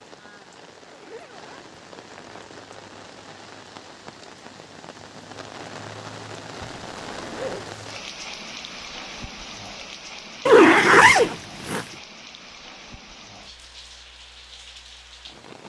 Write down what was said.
(no speech)